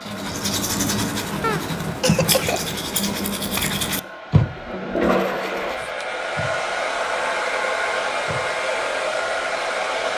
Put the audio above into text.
(no speech)